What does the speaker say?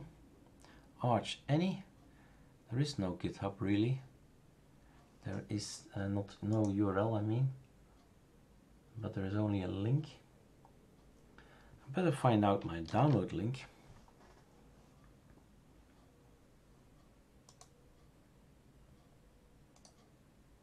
Arch Any. There is no GitHub really. There is no URL, I mean, but there is only a link. I better find out my download link.